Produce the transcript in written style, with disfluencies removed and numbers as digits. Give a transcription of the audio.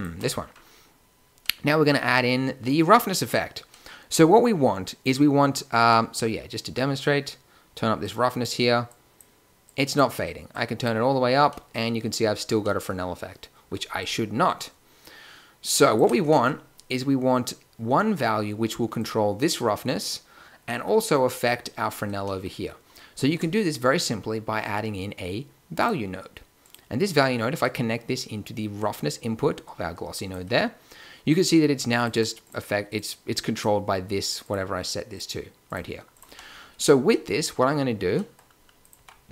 this one. Now we're going to add in the roughness effect. So what we want is just to demonstrate, turn up this roughness here. It's not fading. I can turn it all the way up, and you can see I've still got a Fresnel effect, which I should not. So what we want is one value which will control this roughness and also affect our Fresnel over here. So you can do this very simply by adding in a value node. And this value node, if I connect this into the roughness input of our glossy node there, you can see that it's now just it's controlled by this, whatever I set this to right here. So with this, what I'm going to do,